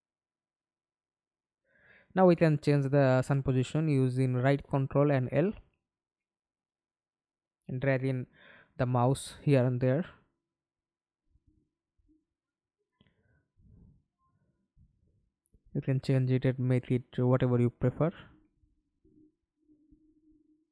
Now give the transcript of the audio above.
Now we can change the sun position using right control and L, and dragging the mouse here and there. You can change it and make it whatever you prefer.